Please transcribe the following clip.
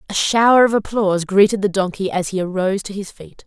A shower of applause greeted the donkey as he arose to his feet.